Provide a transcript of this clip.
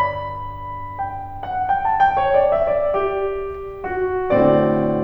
(no speech)